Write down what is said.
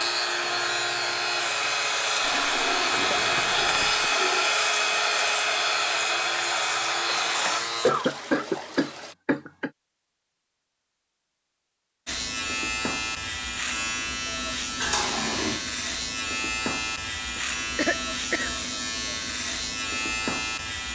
(no speech)